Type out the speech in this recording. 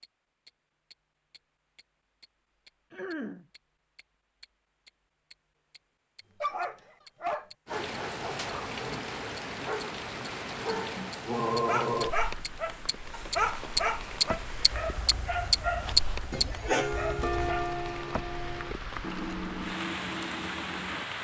(no speech)